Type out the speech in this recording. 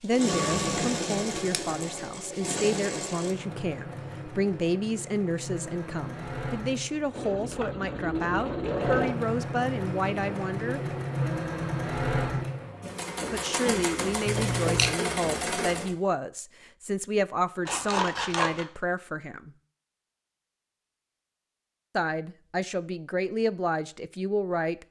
Then there, come home to your father's house and stay there as long as you can. Bring babies and nurses and come. Did they shoot a hole so it might drop out? Queried Rosebud in wide-eyed wonder. But surely we may rejoice in the hope that he was, since we have offered so much united prayer for him. I shall be greatly obliged if you will write